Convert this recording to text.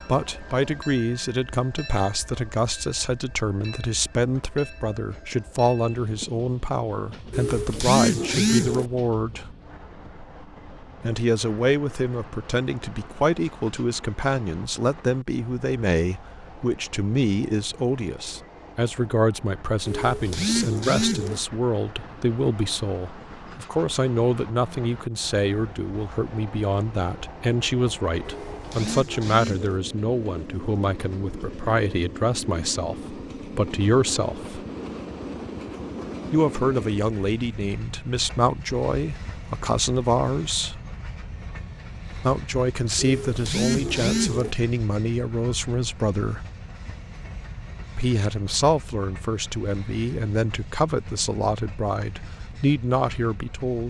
But by degrees it had come to pass that Augustus had determined that his spendthrift brother should fall under his own power, and that the bride should be the reward. And he has a way with him of pretending to be quite equal to his companions, let them be who they may, which to me is odious. As regards my present happiness and rest in this world, they will be so. Of course I know that nothing you can say or do will hurt me beyond that, and she was right. On such a matter there is no one to whom I can with propriety address myself, but to yourself. You have heard of a young lady named Miss Mountjoy, a cousin of ours? Mountjoy conceived that his only chance of obtaining money arose from his brother. He had himself learned first to envy and then to covet this allotted bride, need not here be told.